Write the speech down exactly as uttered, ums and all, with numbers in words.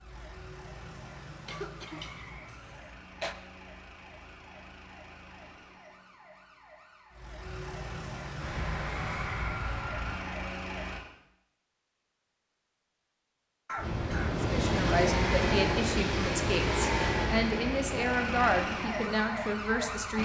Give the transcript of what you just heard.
That he had issued from its gates, and in this air of guard he could now traverse the streets